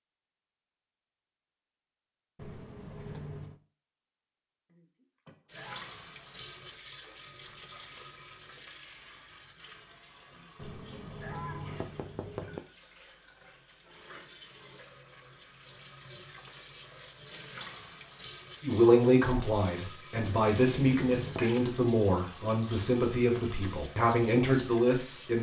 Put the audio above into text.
Mhm. He willingly complied, and by this meekness gained the more on the sympathy of the people, having entered the lists in